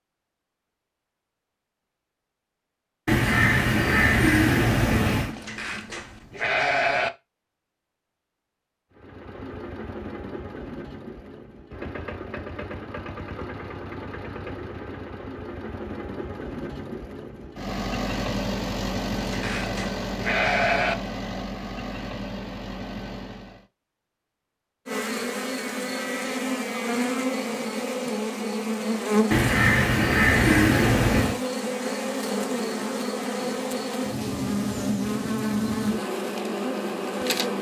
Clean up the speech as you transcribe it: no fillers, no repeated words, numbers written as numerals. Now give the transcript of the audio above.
(no speech)